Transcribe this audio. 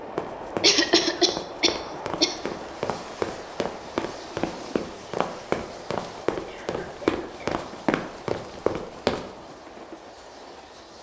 (no speech)